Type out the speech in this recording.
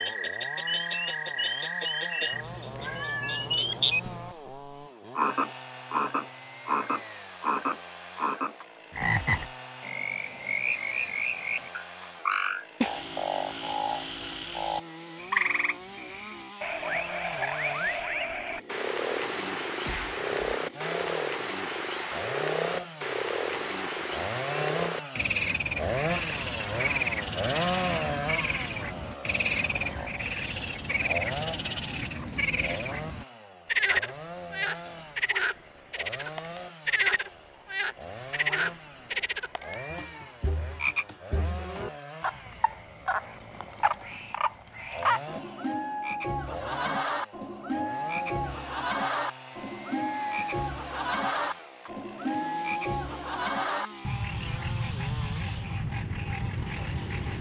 (no speech)